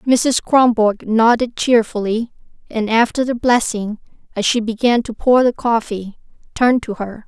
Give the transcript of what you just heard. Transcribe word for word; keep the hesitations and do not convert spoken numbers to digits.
Missus Kronborg nodded cheerfully, and after the blessing, as she began to pour the coffee, turned to her.